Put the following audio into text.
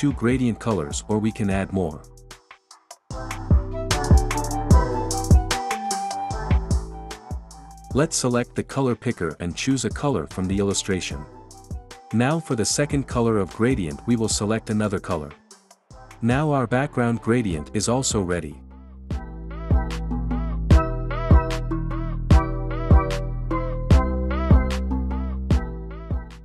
2 gradient colors, or we can add more. Let's select the color picker and choose a color from the illustration. Now for the second color of gradient we will select another color. Now our background gradient is also ready.